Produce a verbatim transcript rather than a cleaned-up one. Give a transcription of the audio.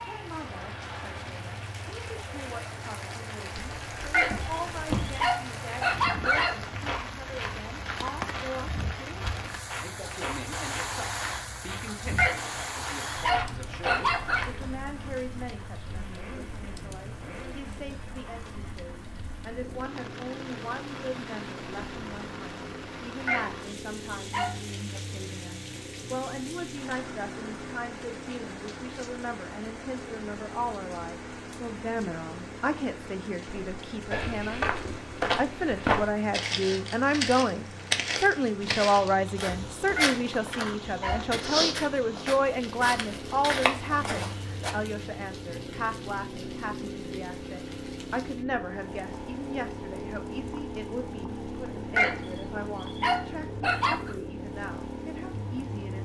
Hey mother, said Dana, can you just hear what's talking to me? Can we all ride against you, Dad, and see each other again? All go off the tree? Make up your name and your cup. Be contented with the show. If a man carries many such memories, he is safe to the end of his days. And if one has only one good memory left in one's mind, even that may sometimes be the means of saving them. Well, and you have united us in this kind, good feeling which we shall remember and intend to remember all our lives. Well, damn it all. I can't stay here to be the keeper, can I? I've finished what I had to do, and I'm going. Certainly we shall all rise again. Certainly we shall see each other, and shall tell each other with joy and gladness all that has happened. Alyosha answered, half laughing, half enthusiastic. I could never have guessed, even yesterday, how easy it would be to put an end to it if I wanted. Check, carefully even now.